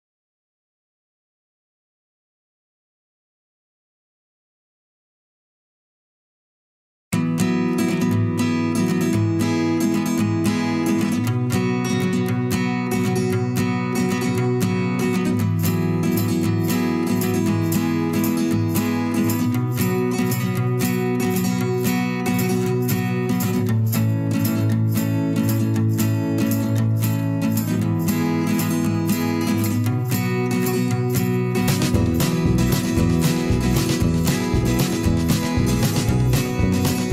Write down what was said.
(no speech)